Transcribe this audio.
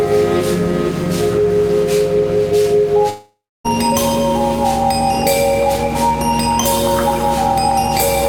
(no speech)